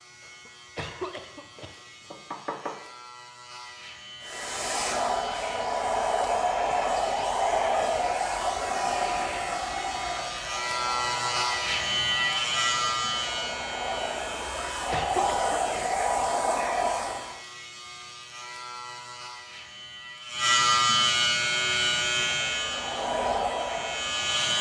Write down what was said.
(no speech)